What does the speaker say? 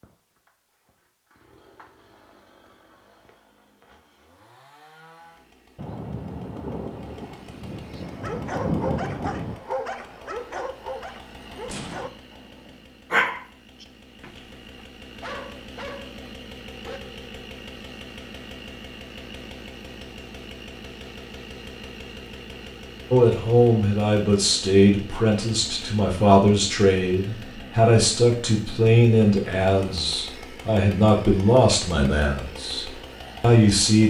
Oh, at home had I but stayed, apprenticed to my father's trade, had I stuck to plane and ads, I had not been lost, my lads. Now you see